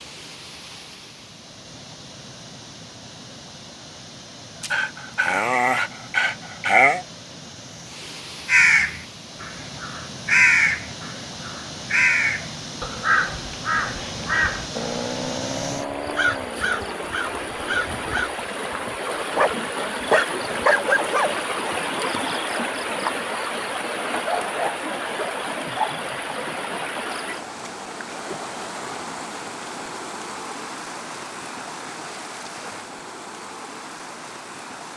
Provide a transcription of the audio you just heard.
(no speech)